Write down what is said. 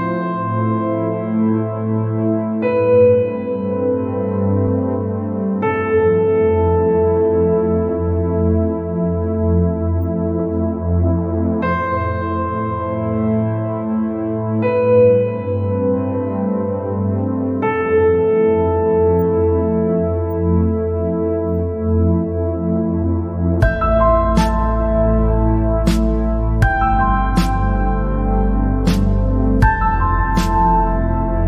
(no speech)